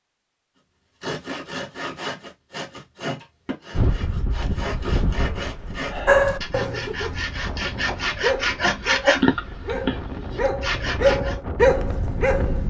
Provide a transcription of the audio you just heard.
(no speech)